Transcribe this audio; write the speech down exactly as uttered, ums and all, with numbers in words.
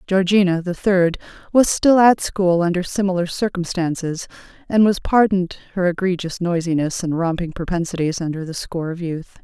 Georgina, the third, was still at school under similar circumstances, and was pardoned her egregious noisiness and romping propensities under the score of youth.